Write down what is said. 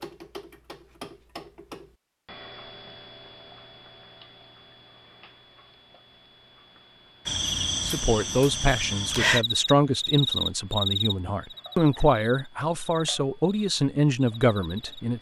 Support those passions which have the strongest influence upon the human heart. To inquire how far so odious an engine of government in